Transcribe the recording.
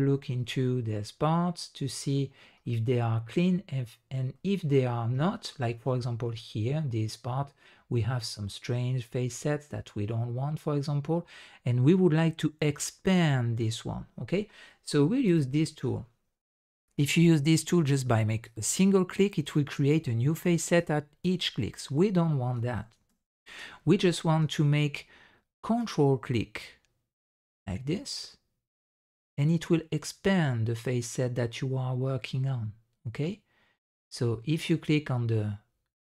look into these parts to see if they are clean, and if they are not, like for example here, this part, we have some strange face sets that we don't want, for example, and we would like to expand this one, okay? So we'll use this tool. If you use this tool just by make a single click, it will create a new face set at each click. We don't want that. We just want to make control click like this, and it will expand the face set that you are working on, okay? So if you click on the